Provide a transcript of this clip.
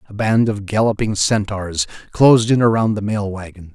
A band of galloping centaurs closed in around the mail wagon.